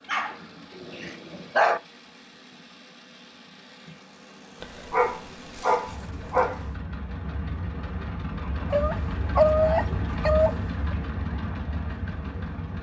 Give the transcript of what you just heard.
(no speech)